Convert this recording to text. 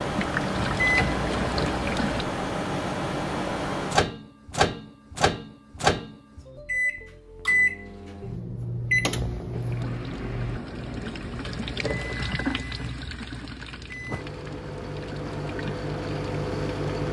(no speech)